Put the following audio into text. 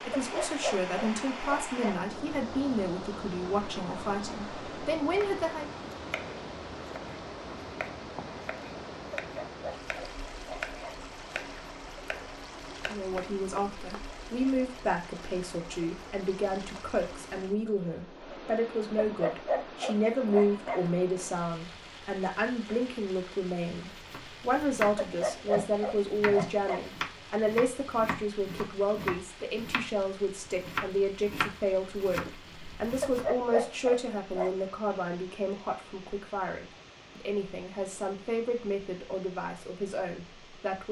It was also sure that until past midnight he had been there with the kudu watching or fighting. Then when had the what he was after. We moved back a pace or two and began to coax and wheedle her, but it was no good. She never moved or made a sound, and the unblinking look remained. One result of this was that it was always jamming, and unless the cartridges were kept well greased, the empty shells would stick and the ejector fail to work, and this was almost sure to happen when the carbine became hot from quick firing. If anything has some favourite method or device of his own, that